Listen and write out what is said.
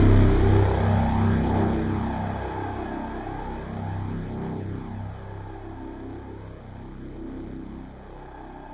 (no speech)